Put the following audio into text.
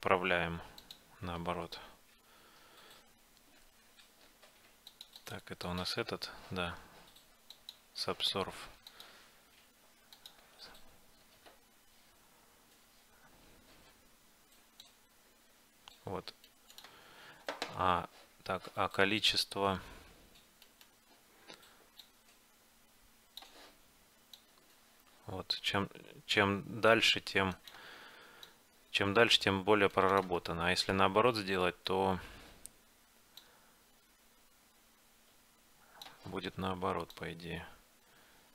отправляем наоборот. Так, это у нас этот, да, Subsurf. Вот. Так, а количество вот чем дальше, тем более проработано. А если наоборот сделать, то будет наоборот, по идее.